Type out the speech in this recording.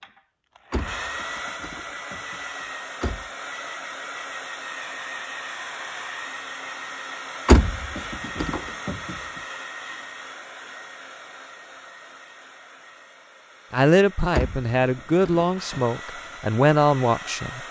I lit a pipe and had a good long smoke, and went on watching.